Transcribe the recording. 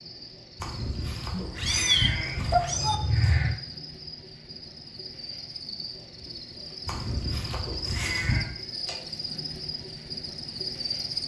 (no speech)